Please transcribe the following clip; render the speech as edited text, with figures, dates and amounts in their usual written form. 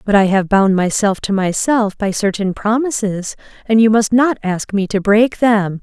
But I have bound myself to myself by certain promises, and you must not ask me to break them.